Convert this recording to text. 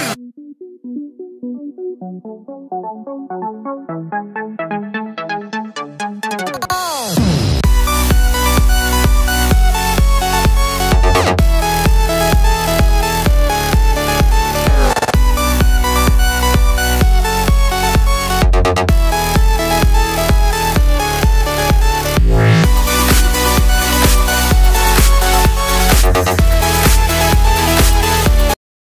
(no speech)